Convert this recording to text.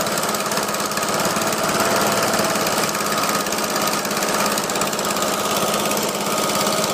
(no speech)